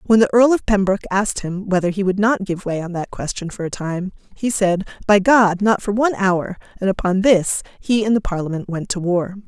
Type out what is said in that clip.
When the Earl of Pembroke asked him whether he would not give way on that question for a time, he said, "By God, not for 1 hour," and upon this he and the Parliament went to war.